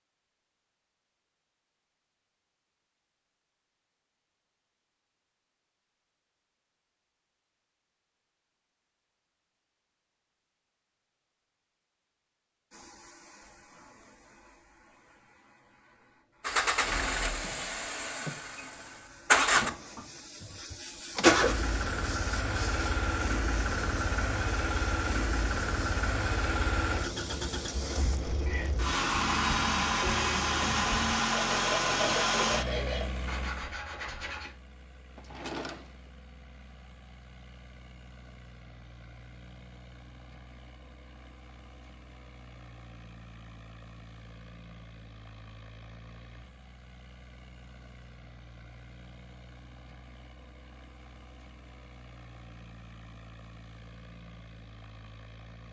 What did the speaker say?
(no speech)